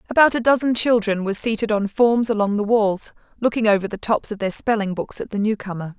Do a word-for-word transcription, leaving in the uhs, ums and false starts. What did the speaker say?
About a dozen children were seated on forms along the walls, looking over the tops of their spelling books at the newcomer.